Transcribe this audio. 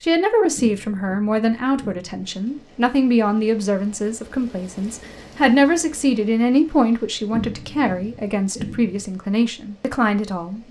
She had never received from her more than outward attention, nothing beyond the observances of complaisance, had never succeeded in any point which she wanted to carry against a previous inclination, declined it all,